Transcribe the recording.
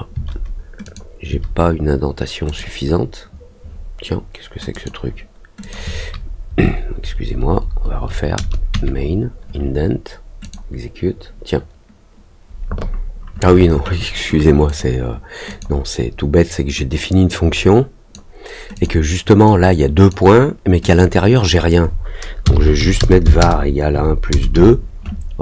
j'ai pas une indentation suffisante. Tiens, qu'est-ce que c'est que ce truc? Excusez-moi, on va refaire main, indent, execute, tiens. Ah oui, non, excusez-moi, c'est non, c'est tout bête, c'est que j'ai défini une fonction et que justement là il y a 2 points, mais qu'à l'intérieur j'ai rien. Donc je vais juste mettre var égale à 1 plus 2.